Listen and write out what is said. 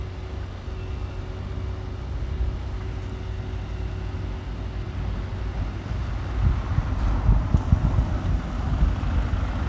(no speech)